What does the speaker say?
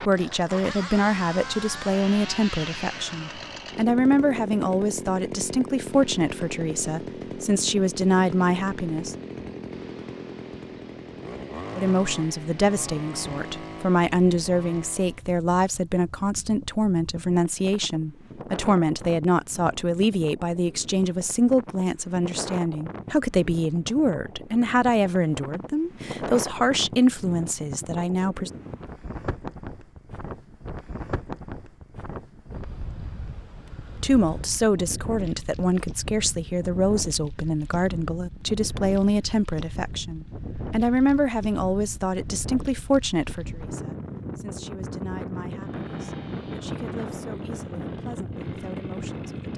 Toward each other, it had been our habit to display only a tempered affection, and I remember having always thought it distinctly fortunate for Teresa, since she was denied my happiness. But emotions of the devastating sort, for my undeserving sake, their lives had been a constant torment of renunciation, a torment they had not sought to alleviate by the exchange of a single glance of understanding. How could they be endured? And had I ever endured them? Those harsh influences that I now tumult so discordant that one could scarcely hear the roses open in the garden below, to display only a temperate affection. And I remember having always thought it distinctly fortunate for Teresa, since she was denied my happiness, that she could live so easily and pleasantly without emotions of the